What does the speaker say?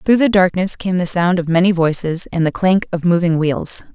Through the darkness came the sound of many voices and the clank of moving wheels.